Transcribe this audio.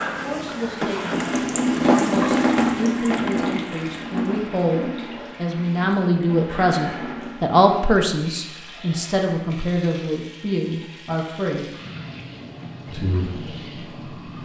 Force will take almost infinitely increased when we hold, as we nominally do at present, that all persons, instead of a comparatively few, are free. To